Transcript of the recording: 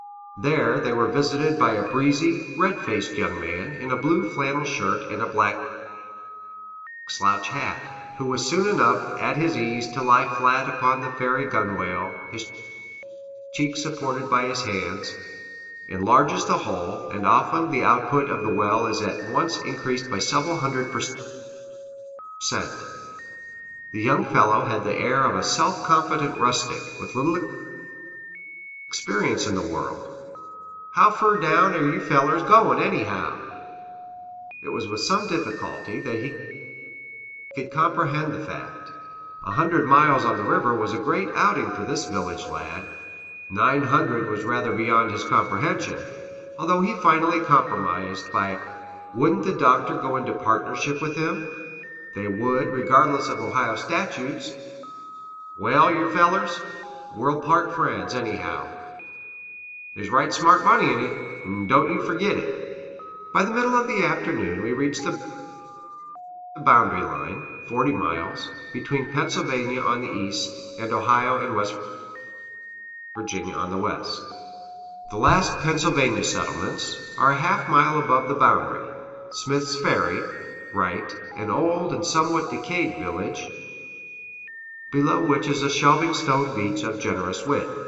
There they were visited by a breezy, red faced young man, in a blue flannel shirt and a black slouch hat, who was soon enough at his ease to lie flat upon the ferry gunwale, his cheek supported by his hands. Enlarge as the hole, and often the output of the well is at once increased by several 100%. The young fellow had the air of a self-confident rustic, with little experience in the world. "How fur down are you fellers going, anyhow?" It was with some difficulty that he could comprehend the fact. 100 miles on the river was a great outing for this village lad. 900 was rather beyond his comprehension, although he finally compromised by wouldn't the doctor go into partnership with him? They would, regardless of Ohio statutes. "Well, you fellers, we'll part friends, anyhow. There's right smart money in it, and don't you forget it." By the middle of the afternoon we reached the boundary line, 40 miles, between Pennsylvania on the east and Ohio and West Virginia on the west. The last Pennsylvania settlements are a half-mile above the boundary. Smith's Ferry, right, an old and somewhat decayed village, below which is a shelving stone beach of generous width.